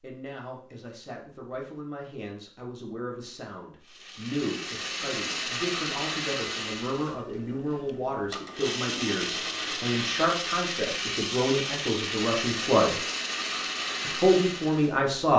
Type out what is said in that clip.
And now, as I sat with the rifle in my hands, I was aware of a sound, new, exciting, different altogether from the murmur of innumerable waters that filled my ears, and in sharp contrast with the droning echoes of the rushing flood. Full before me I saw,